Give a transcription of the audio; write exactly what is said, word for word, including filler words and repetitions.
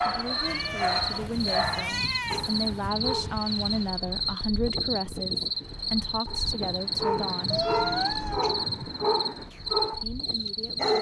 Bluebird flew to the windowsill, and they lavished on one another a hundred caresses, and talked together till dawn. Immediately